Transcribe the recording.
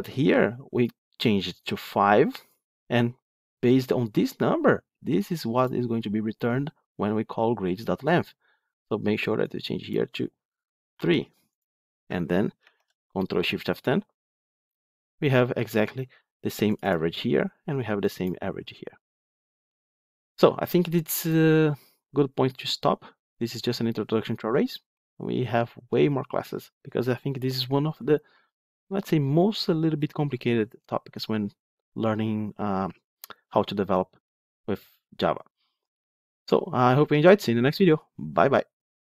here we change it to 5, and based on this number, this is what is going to be returned when we call grades.length. So make sure that we change here to 3, and then Ctrl+Shift+F10. We have exactly the same average here, and we have the same average here. So I think it's a good point to stop. This is just an introduction to arrays. We have way more classes, because I think this is one of the, let's say, most a little bit complicated topics when learning how to develop with Java. So I hope you enjoyed. See you in the next video. Bye bye.